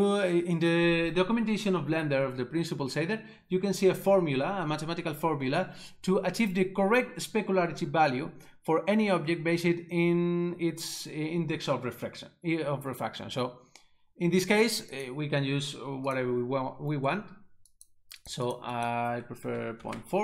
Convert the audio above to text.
In the documentation of Blender of the principal shader, you can see a formula, a mathematical formula, to achieve the correct specularity value for any object based in its index of refraction. So in this case, we can use whatever we want. So I prefer 0.4.